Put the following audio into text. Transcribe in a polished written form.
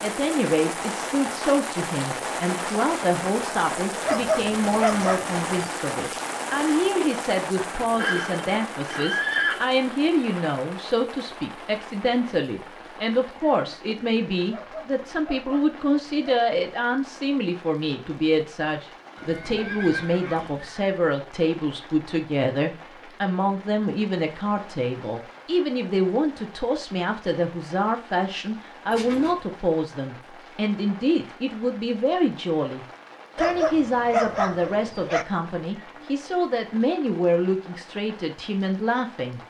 At any rate, it stood so to him, and throughout the whole supper he became more and more convinced of it. "I'm here," he said with pauses and emphasis. "I am here, you know, so to speak, accidentally. And of course, it may be that some people would consider it unseemly for me to be at such." The table was made up of several tables put together, among them even a card table. "Even if they want to toss me after the hussar fashion, I will not oppose them. And indeed, it would be very jolly." Turning his eyes upon the rest of the company, he saw that many were looking straight at him and laughing.